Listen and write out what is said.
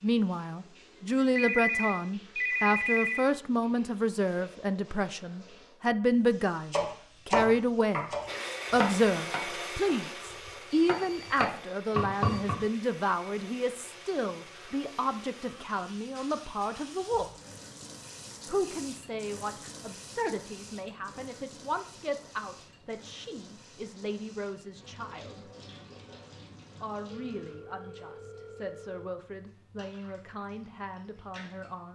Meanwhile, Julie Le Breton, after a first moment of reserve and depression, had been beguiled, carried away. Observe, please, even after the lamb has been devoured, he is still the object of calumny on the part of the wolf. Who can say what absurdities may happen if it once gets out that she is Lady Rose's child? Are really unjust, said Sir Wilfrid, laying a kind hand upon her arm.